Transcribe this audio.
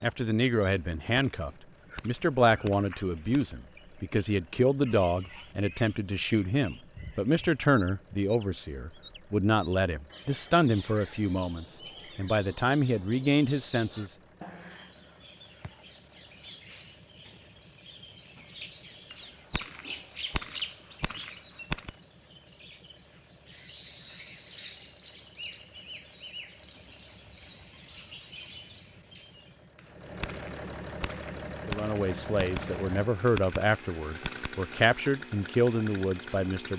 After the Negro had been handcuffed, Mr. Black wanted to abuse him, because he had killed the dog and attempted to shoot him. But Mr. Turner, the overseer, would not let him. This stunned him for a few moments, and by the time he had regained his senses, the runaway slaves that were never heard of afterward were captured and killed in the woods by Mr.